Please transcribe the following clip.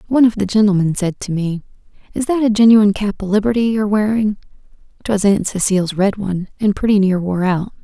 One of the gentlemen said to me, "Is that a genuine cap of Liberty you're wearing?" 'Twas Aunt Cecile's red one, and pretty near wore out.